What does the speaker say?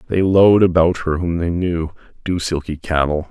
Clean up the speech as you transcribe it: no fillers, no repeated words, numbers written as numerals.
They lowed about her whom they knew, 2 silky cattle.